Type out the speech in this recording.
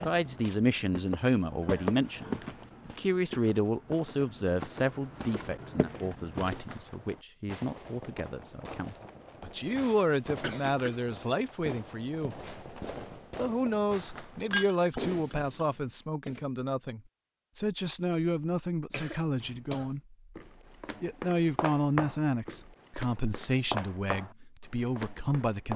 Besides these omissions in Homer already mentioned, the curious reader will also observe several defects in that author's writings for which he is not altogether so accountable. But you are a different matter. There's life waiting for you. But who knows? Maybe your life too will pass off in smoke and come to nothing. Said just now you have nothing but psychology to go on. Yet now you've gone on mathematics. Compensation to Wag, to be overcome by the